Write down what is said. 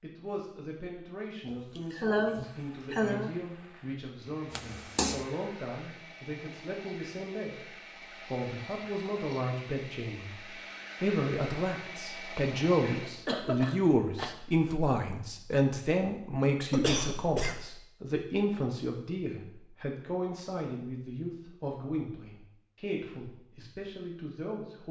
It was the penetration of Hello, chemists into the hello. ideal which absorbed them. For a long time they had slept in the same bed, for the hut was not a large bedchamber. Every attracts, cajoles, lures, entwines, and then makes you its accomplice. The infancy of Dea had coincided with the youth of Gwynplaine, hateful especially to those